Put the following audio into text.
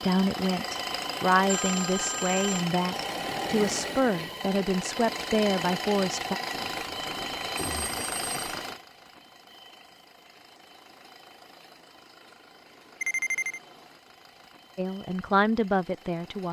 Down it went, writhing this way and that, to a spur that had been swept bare by forest fire. And climbed above it there to watch.